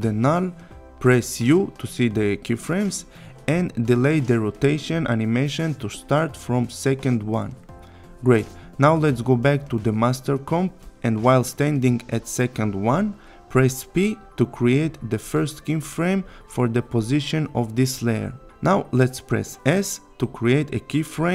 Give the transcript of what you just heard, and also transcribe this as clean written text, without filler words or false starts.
the null, press U to see the keyframes, and delay the rotation animation to start from second 1. Great, now let's go back to the master comp, and while standing at second 1, press P to create the first keyframe for the position of this layer. Now let's press S to create a keyframe